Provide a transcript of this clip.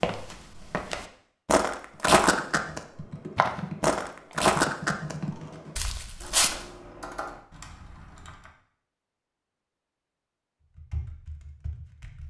(no speech)